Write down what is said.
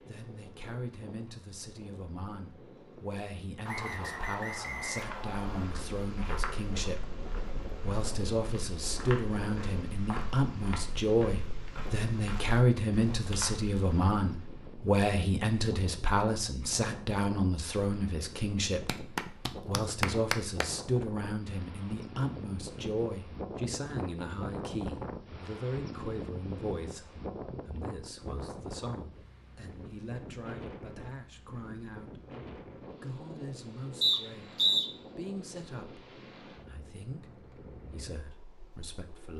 Then they carried him into the city of Oman, where he entered his palace and sat down on the throne of his kingship, whilst his officers stood around him in the utmost joy. Then they carried him into the city of Oman, where he entered his palace and sat down on the throne of his kingship, whilst his officers stood around him in the utmost joy. She sang in a high key, with a very quavering voice, and this was the song. Then he let drive at Batash, crying out, "God is most great, being set up, I think," he said, respectfully.